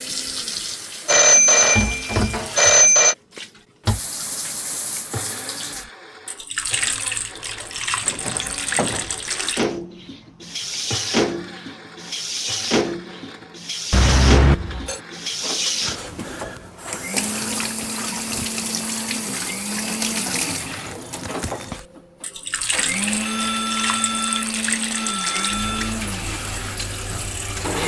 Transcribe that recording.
(no speech)